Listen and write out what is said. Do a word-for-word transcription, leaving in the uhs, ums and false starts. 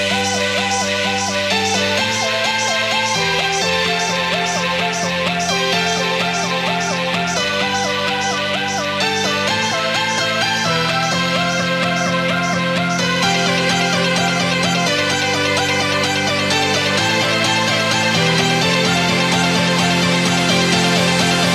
(no speech)